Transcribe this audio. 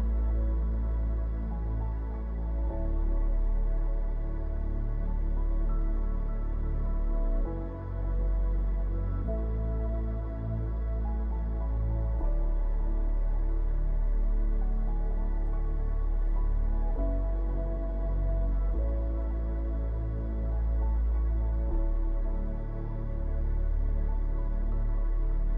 (no speech)